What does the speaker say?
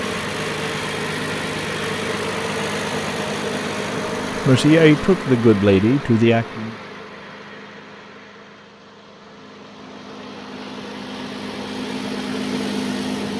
Mercier took the good lady to the acting.